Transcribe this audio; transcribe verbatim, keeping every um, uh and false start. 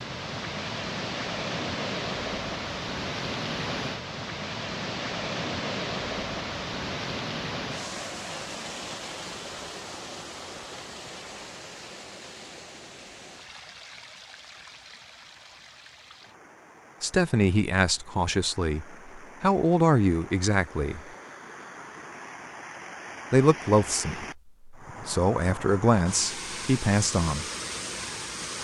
Stephanie, he asked cautiously, "How old are you exactly?" They looked loathsome, so after a glance, he passed on.